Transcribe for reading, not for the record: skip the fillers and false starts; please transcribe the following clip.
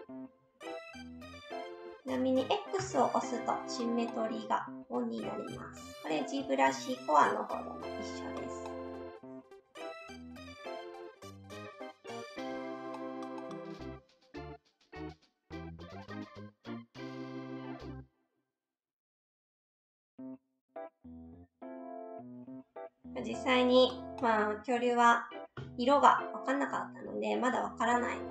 ちなみに X を押すとシンメトリーがオンになります。これ G ブラシコアの方でも一緒です。実際に恐竜は色が分かんなかったのでまだ分からない